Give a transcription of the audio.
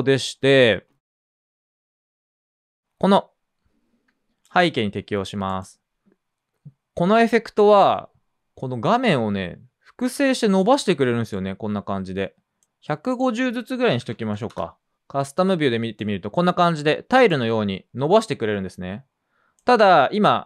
でして、この背景に適用します。このエフェクトは、この画面をね、複製して伸ばしてくれるんですよね。こんな感じで。150ずつぐらいにしときましょうか。カスタムビューで見てみると、こんな感じでタイルのように伸ばしてくれるんですね。ただ、今、